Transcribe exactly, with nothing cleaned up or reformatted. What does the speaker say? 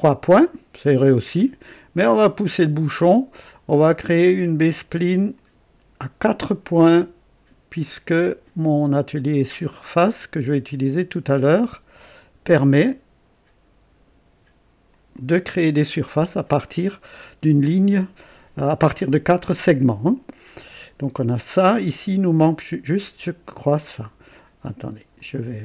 trois points, ça irait aussi, mais on va pousser le bouchon, on va créer une B-spline à quatre points, puisque mon atelier surface, que je vais utiliser tout à l'heure, permet de créer des surfaces à partir d'une ligne, à partir de quatre segments. Donc on a ça, ici il nous manque juste, je crois, ça. Attendez, je vais